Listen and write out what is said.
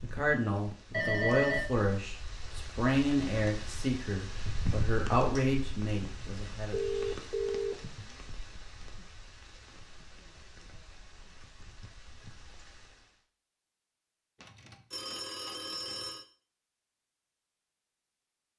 The cardinal, with a royal flourish, sprang in air to seek her, but her outraged mate was ahead of her.